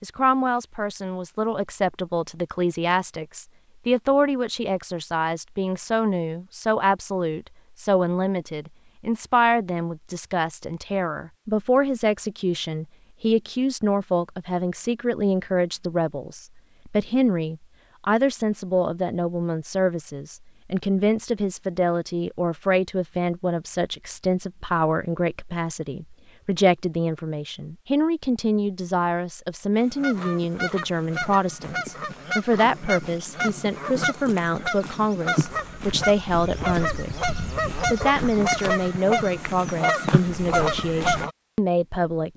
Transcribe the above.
As Cromwell's person was little acceptable to the ecclesiastics, the authority which he exercised, being so new, so absolute, so unlimited, inspired them with disgust and terror. Before his execution, he accused Norfolk of having secretly encouraged the rebels, but Henry, either sensible of that nobleman's services, and convinced of his fidelity, or afraid to offend one of such extensive power and great capacity, rejected the information. Henry continued desirous of cementing a union with the German Protestants, and for that purpose he sent Christopher Mount to a congress which they held at Brunswick. But that minister made no great progress in his negotiation. Made public